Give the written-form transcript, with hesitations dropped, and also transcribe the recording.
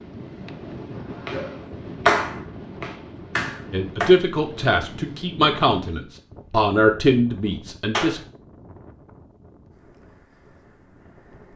A difficult task to keep my countenance on our tinned meats and biscuits.